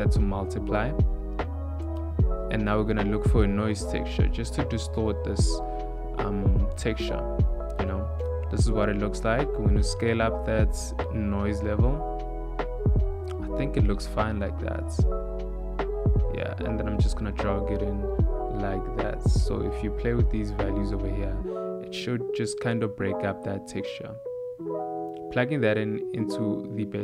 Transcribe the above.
to multiply, and now we're going to look for a noise texture just to distort this texture. You know, this is what it looks like. We're going to scale up that noise level. I think it looks fine like that. Yeah, and then I'm just going to drag it in like that. So if you play with these values over here, it should just kind of break up that texture. Plugging that into the